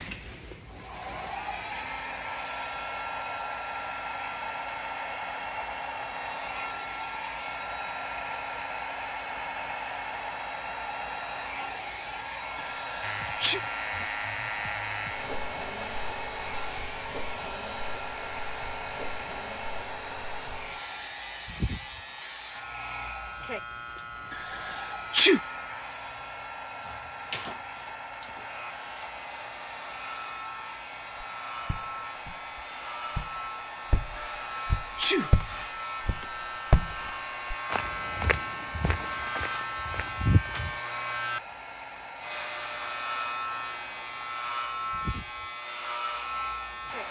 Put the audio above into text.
(no speech)